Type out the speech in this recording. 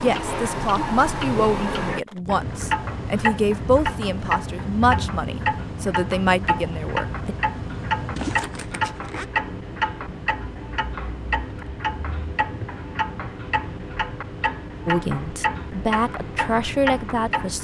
Yes, this cloth must be woven from me at once. And he gave both the impostors much money, so that they might begin their work. Brilliant. Bag a treasure like that for